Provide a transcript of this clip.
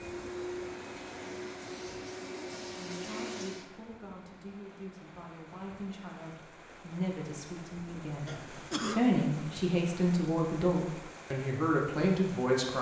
To do your duty by your wife and child, and never to speak to me again. Turning, she hastened toward the door. And he heard a plaintive voice cry.